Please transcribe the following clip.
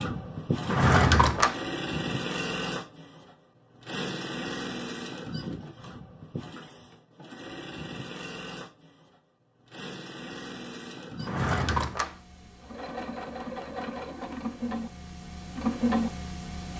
(no speech)